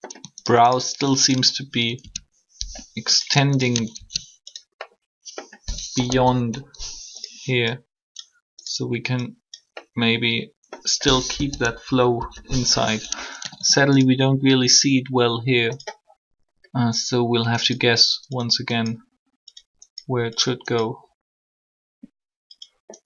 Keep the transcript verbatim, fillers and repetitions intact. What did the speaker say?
browse still seems to be extending beyond here, so we can maybe still keep that flow inside. Sadly, we don't really see it well here, uh, so we'll have to guess once again where it should go.